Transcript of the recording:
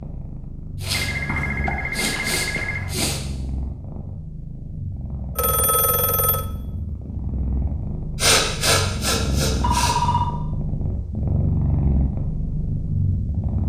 (no speech)